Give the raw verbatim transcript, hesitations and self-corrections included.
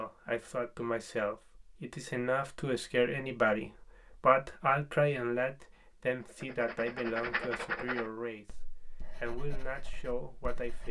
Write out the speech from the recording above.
I thought to myself, it is enough to scare anybody, but I'll try and let them see that I belong to a superior race, and will not show what I feel.